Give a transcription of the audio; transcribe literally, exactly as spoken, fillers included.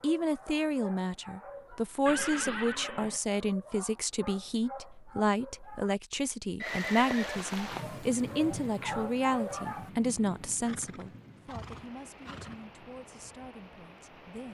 even ethereal matter, the forces of which are said in physics to be heat, light, electricity, and magnetism, is an intellectual reality and is not sensible. Thought that he must be returning towards his starting point. Then